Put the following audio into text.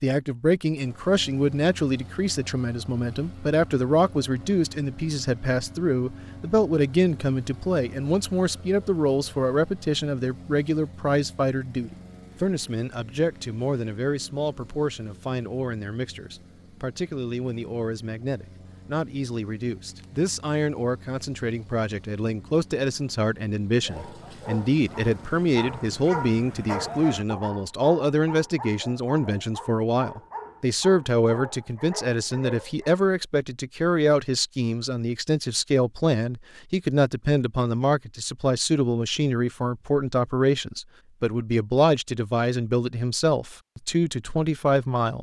The act of breaking and crushing would naturally decrease the tremendous momentum, but after the rock was reduced and the pieces had passed through, the belt would again come into play and once more speed up the rolls for a repetition of their regular prize-fighter duty. Furnacemen object to more than a very small proportion of fine ore in their mixtures, particularly when the ore is magnetic, not easily reduced. This iron ore concentrating project had lain close to Edison's heart and ambition. Indeed, it had permeated his whole being to the exclusion of almost all other investigations or inventions for a while. They served, however, to convince Edison that if he ever expected to carry out his schemes on the extensive scale planned, he could not depend upon the market to supply suitable machinery for important operations, but would be obliged to devise and build it himself, 2 to 25 miles.